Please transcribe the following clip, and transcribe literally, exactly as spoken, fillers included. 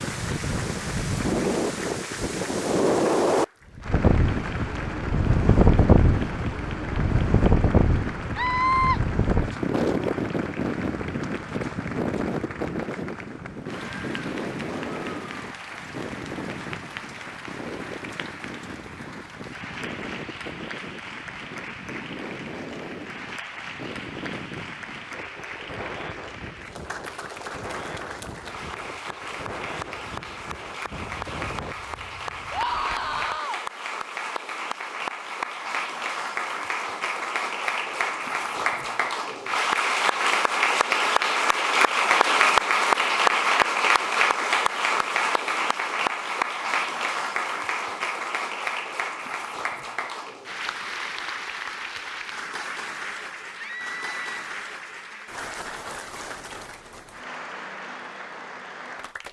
(no speech)